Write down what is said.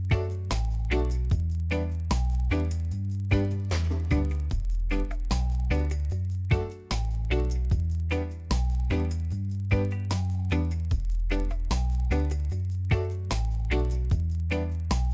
(no speech)